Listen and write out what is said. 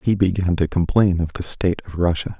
he began to complain of the state of Russia.